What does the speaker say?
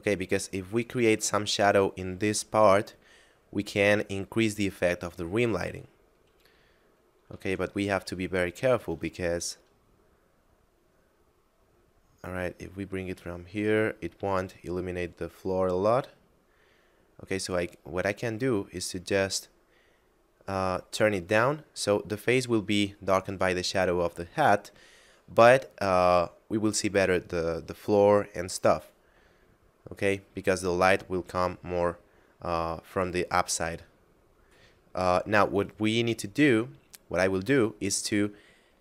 Okay, because if we create some shadow in this part, we can increase the effect of the rim lighting. Okay, but we have to be very careful because, alright, if we bring it from here, it won't illuminate the floor a lot. Okay, so what I can do is to just turn it down, so the face will be darkened by the shadow of the hat, but we will see better the floor and stuff. Okay, because the light will come more from the upside. Now what we need to do, what I will do is to